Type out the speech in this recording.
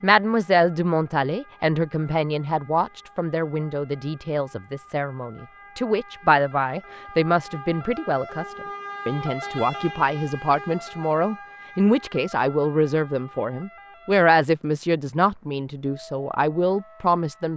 Mademoiselle de Montalais and her companion had watched from their window the details of this ceremony, to which, by the by, they must have been pretty well accustomed. Intends to occupy his apartments tomorrow, in which case I will reserve them for him, whereas if Monsieur does not mean to do so, I will promise them